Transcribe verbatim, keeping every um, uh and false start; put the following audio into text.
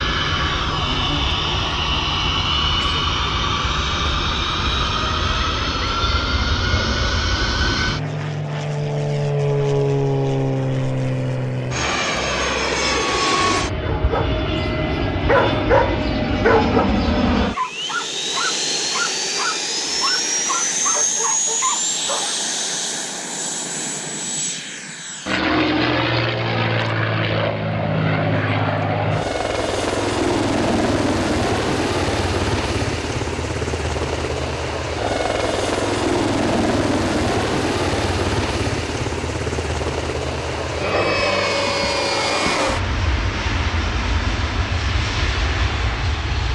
(no speech)